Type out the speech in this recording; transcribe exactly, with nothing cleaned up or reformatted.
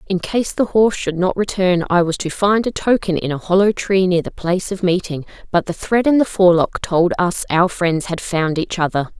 In case the horse should not return, I was to find a token in a hollow tree near the place of meeting, but the thread in the forelock told us our friends had found each other.